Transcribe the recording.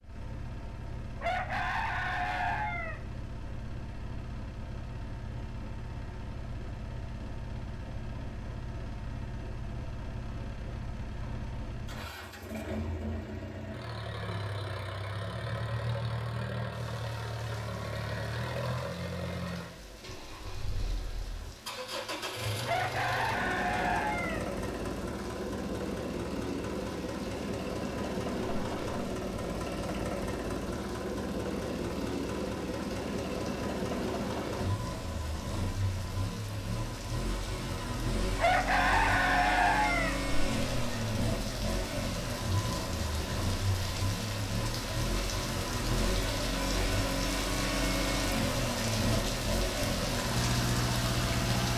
(no speech)